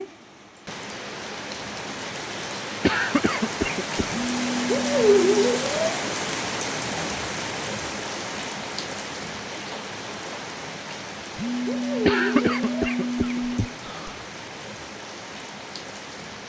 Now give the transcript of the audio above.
(no speech)